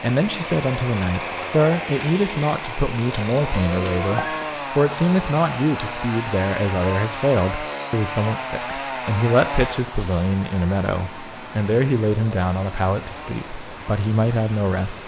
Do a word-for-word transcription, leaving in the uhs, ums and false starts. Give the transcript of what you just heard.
And then she said unto the knight, Sir, it needeth not to put me to more pain or labour, for it seemeth not you to speed there as other has failed. He was somewhat sick, and he let pitch his pavilion in a meadow, and there he laid him down on a pallet to sleep, but he might have no rest.